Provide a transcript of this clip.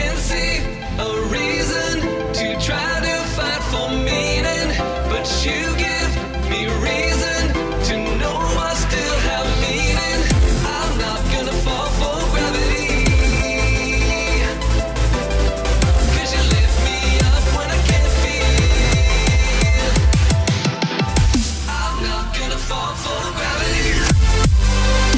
can't see a reason to try to fight for meaning, but you give me reason to know I still have meaning. I'm not gonna fall for gravity, 'cause you lift me up when I can't feel. I'm not gonna fall for gravity.